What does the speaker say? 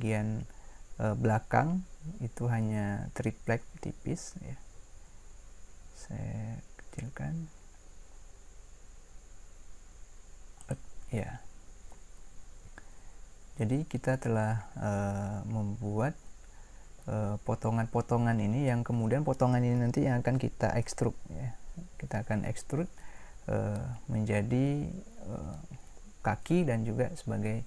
bagian belakang itu hanya triplek tipis ya. Saya kecilkan ya. Jadi kita telah membuat potongan-potongan ini, yang kemudian potongan ini nanti yang akan kita ekstrud ya. Kita akan ekstrud menjadi kaki dan juga sebagai